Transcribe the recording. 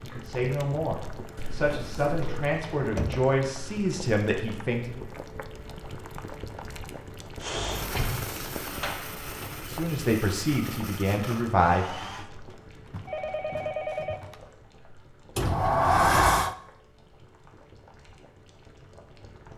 Say no more. Such a sudden transport of joy seized him that he fainted. As soon as they perceived, he began to revive.